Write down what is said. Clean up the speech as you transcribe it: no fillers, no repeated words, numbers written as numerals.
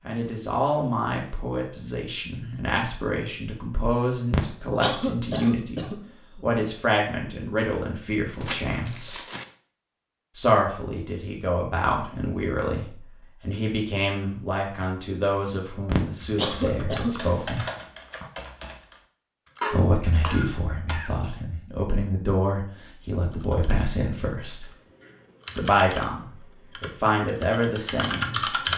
And it is all my poetization and aspiration to compose and to collect into unity what is fragment and riddle and fearful chance." Sorrowfully did he go about, and wearily; and he became like unto those of whom the soothsayer had spoken. "Oh, what can I do for him?" he thought, and opening the door, he let the boy pass in first. "The bygone, it findeth ever the same.